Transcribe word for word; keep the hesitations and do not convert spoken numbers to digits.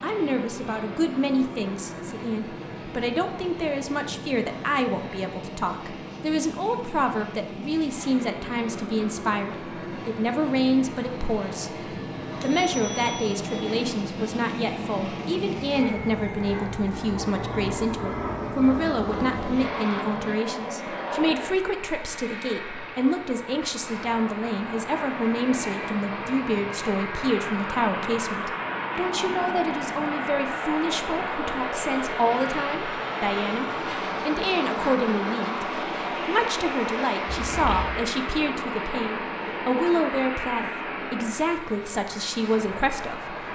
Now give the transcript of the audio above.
I'm nervous about a good many things," said Ian, "but I don't think there is much fear that I won't be able to talk. There is an old proverb that really seems at times to be inspired. It never rains but it pours. The measure of that day's tribulations was not yet full. Even Anne had never been able to infuse much grace into it, for Marilla would not permit any alterations. She made frequent trips to the gate and looked as anxiously down the lane as ever her namesake in the Bluebeard story peered from the tower casement. "Don't you know that it is only very foolish folk who talk sense all the time?" Diana. And Anne accordingly leaned. Much to her delight, she saw, as she peered through the pane, a willow ware platter, exactly such as she was in quest of.